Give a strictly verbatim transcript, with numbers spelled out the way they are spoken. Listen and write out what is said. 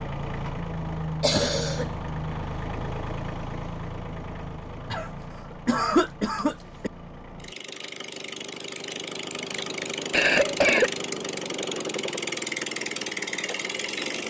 (no speech)